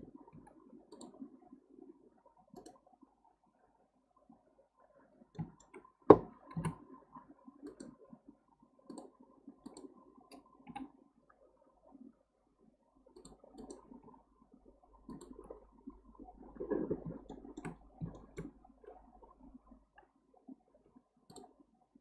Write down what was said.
(no speech)